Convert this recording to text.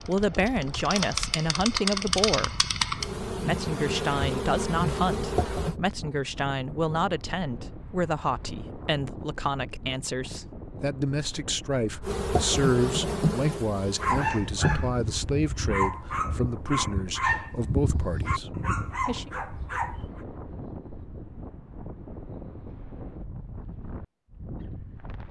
Will the Baron join us in a hunting of the boar? Metzengerstein does not hunt. Metzengerstein will not attend, were the haughty and laconic answers. That domestic strife serves likewise amply to supply the slave trade from the prisoners of both parties.